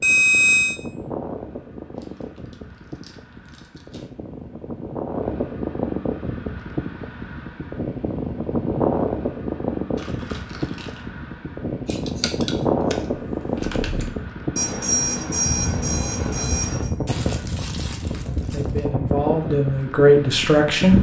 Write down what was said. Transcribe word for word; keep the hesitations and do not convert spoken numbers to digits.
They've been involved in the Great Destruction.